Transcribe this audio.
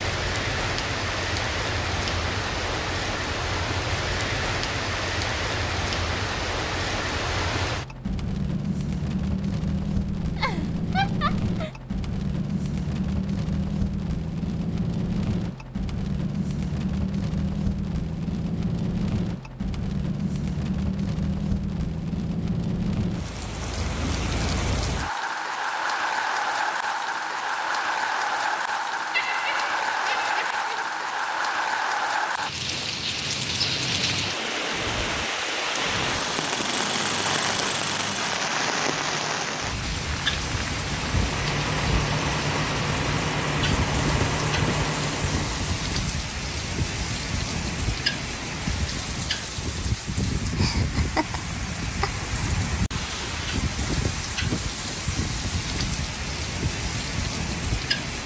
(no speech)